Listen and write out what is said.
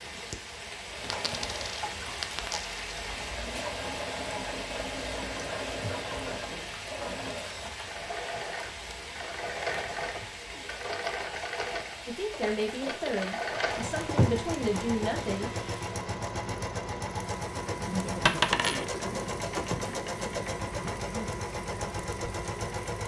I think there may be a third. Something between the do nothing.